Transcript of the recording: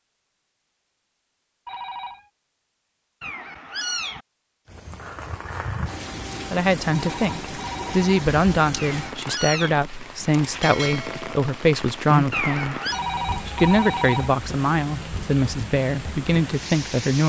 But I had time to think. Dizzy but undaunted, she staggered out, saying stoutly, though her face was drawn with pain, "She could never carry the box a mile," said Mrs. Bear, beginning to think that her new